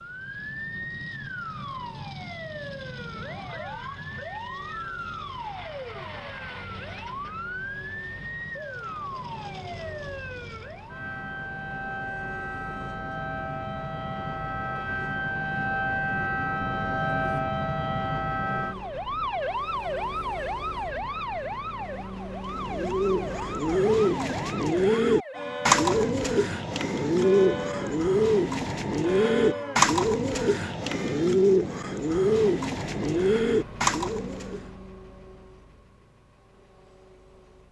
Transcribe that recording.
(no speech)